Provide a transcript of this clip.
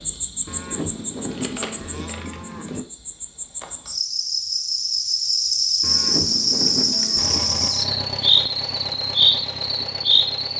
(no speech)